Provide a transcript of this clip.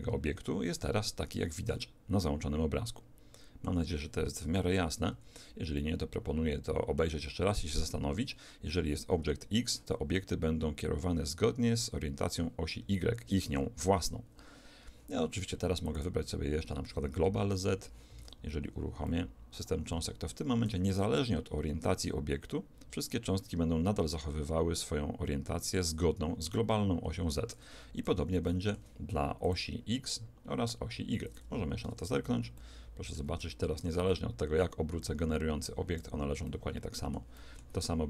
obiektu jest teraz taki, jak widać na załączonym obrazku. Mam nadzieję, że to jest w miarę jasne. Jeżeli nie, to proponuję to obejrzeć jeszcze raz i się zastanowić. Jeżeli jest obiekt X, to obiekty będą kierowane zgodnie z orientacją osi Y, ich nią własną. Ja oczywiście teraz mogę wybrać sobie jeszcze na przykład global Z. Jeżeli uruchomię system cząstek, to w tym momencie niezależnie od orientacji obiektu, wszystkie cząstki będą nadal zachowywały swoją orientację zgodną z globalną osią Z. I podobnie będzie dla osi X oraz osi Y. Możemy jeszcze na to zerknąć. Proszę zobaczyć, teraz niezależnie od tego, jak obrócę generujący obiekt, one leżą dokładnie tak samo. To samo